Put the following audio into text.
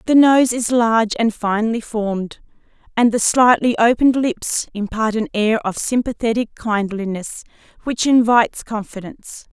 The nose is large and finely formed, and the slightly opened lips impart an air of sympathetic kindliness which invites confidence.